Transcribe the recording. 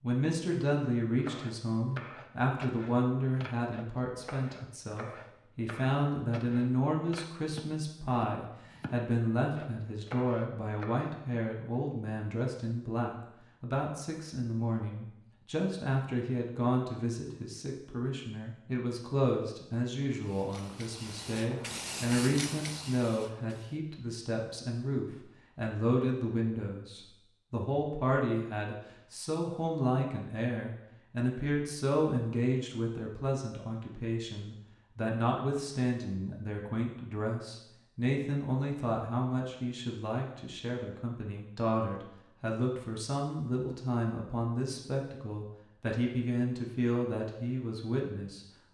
When Mr. Dudley reached his home, after the wonder had in part spent itself, he found that an enormous Christmas pie had been left at his door by a white-haired old man dressed in black, about 6 in the morning. Just after he had gone to visit his sick parishioner. It was closed, as usual, on Christmas Day, and a recent snow had heaped the steps and roof, and loaded the windows. The whole party had so homelike an air, and appeared so engaged with their pleasant occupation, that notwithstanding their quaint dress, Nathan only thought how much he should like to share their company. Stoddard had looked for some little time upon this spectacle, that he began to feel that he was witness